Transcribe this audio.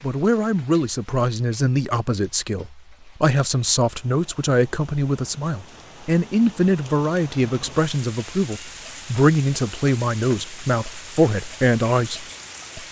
But where I'm really surprised is in the opposite skill. I have some soft notes which I accompany with a smile, an infinite variety of expressions of approval, bringing into play my nose, mouth, forehead, and eyes.